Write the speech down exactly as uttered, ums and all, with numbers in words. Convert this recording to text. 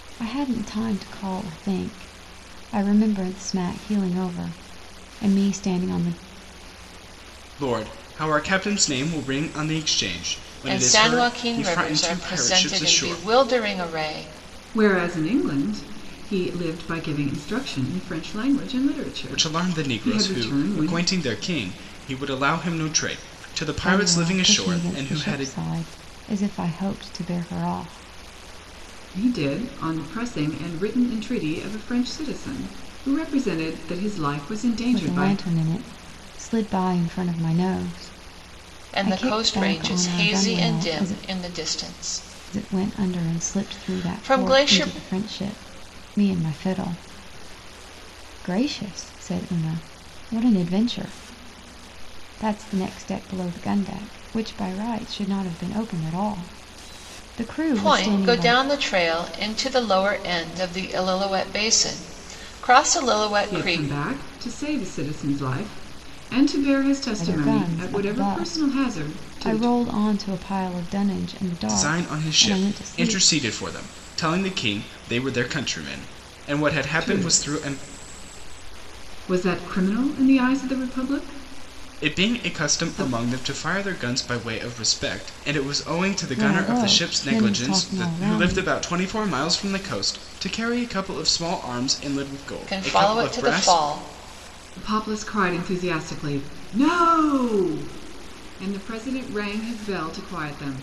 I hadn't time to call or think. I remember the smack heeling over, and me standing on the... Lord, how our captain's name will ring on the exchange. When and it is San Joaquin heard, rivers are presented in bewildering array. Whereas in England, he lived by giving instruction in French language and literature, which alarmed the Negroes who, acquainting their king, he would allow him no trade. To the pirates living ashore and who had... Side, as if I hoped to bear her off. He did, on the pressing and written entreaty of a French citizen, who represented that his life was endangered by... With a lantern in it, slid by in front of my nose. And I the coast range is hazy and dim it, in the distance. As it went under and slipped through that From glacier into the French ship, me and my fiddle. Gracious, said Una, what an adventure. That's the next deck below the gun deck, which by rights should not have been opened at all. The crew Point, go down the trail into the lower end of the Illilouette Basin. Cross Illilouette Creek. He had come back to save a citizen's life and to bear his testimony at whatever personal hazard. I rolled on to a pile of dunnage in the dark. Design on his ship interceded for them, telling the king they were their countrymen, and what had happened True. was through an... Was that criminal in the eyes of the Republic? It being a custom so, among them to fire their guns by way of respect, and it was owing to the gunner of the ship's negligence, that, who lived about twenty-four miles from the coast, to carry a couple of small arms inlaid with gold. Can a follow it to brass... the fall. The populace cried enthusiastically, "No!" And the president rang his bell to quiet them.